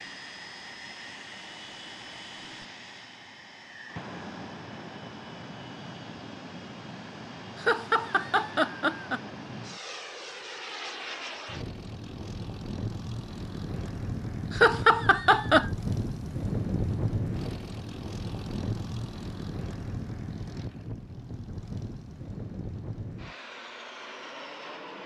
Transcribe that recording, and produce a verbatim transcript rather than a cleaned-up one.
(no speech)